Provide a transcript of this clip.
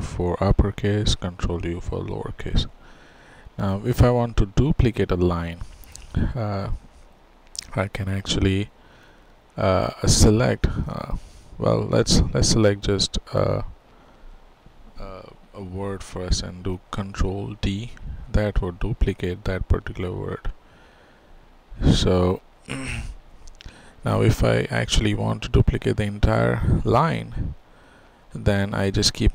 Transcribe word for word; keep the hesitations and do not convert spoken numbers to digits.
for uppercase, Control U for lowercase. Now if I want to duplicate a line, uh, I can actually uh, select uh, well let's let's select just uh, uh, a word first and do Control D. That would duplicate that particular word. So now if I actually want to duplicate the entire line, then I just keep